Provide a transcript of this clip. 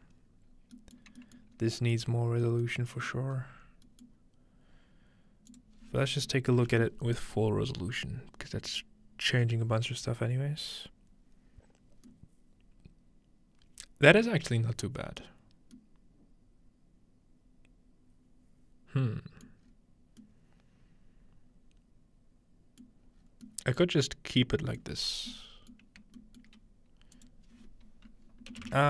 This needs more resolution for sure. But let's just take a look at it with full resolution, because that's changing a bunch of stuff anyways. That is actually not too bad. I could just keep it like this.